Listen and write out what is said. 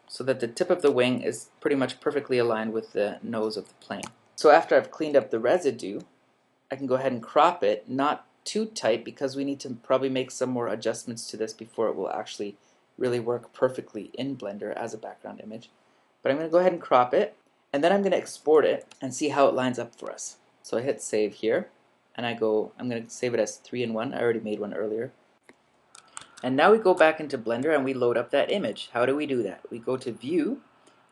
so that the tip of the wing is pretty much perfectly aligned with the nose of the plane. So after I've cleaned up the residue, I can go ahead and crop it, not too tight because we need to probably make some more adjustments to this before it will actually really work perfectly in Blender as a background image. But I'm going to go ahead and crop it, and then I'm going to export it and see how it lines up for us. So I hit save here, and I'm going to save it as 3-in-1. I already made one earlier. And now we go back into Blender and we load up that image. How do we do that? We go to View,